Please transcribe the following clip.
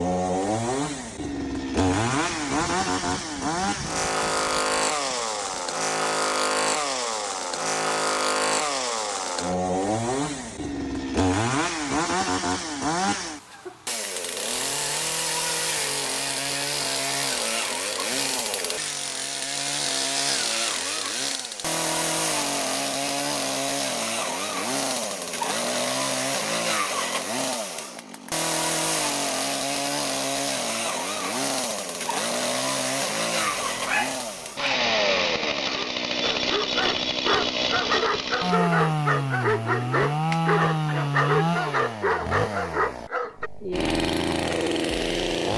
(no speech)